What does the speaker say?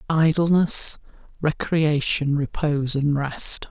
idleness, recreation, repose and rest.